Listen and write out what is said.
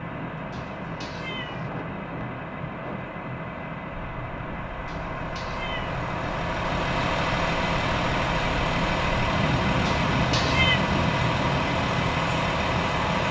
(no speech)